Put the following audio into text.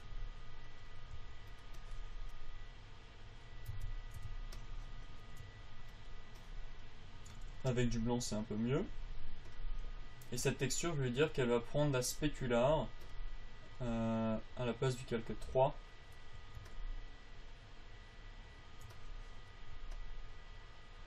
Avec du blanc, c'est un peu mieux. Et cette texture, je vais dire qu'elle va prendre la spécular à la place du calque 3.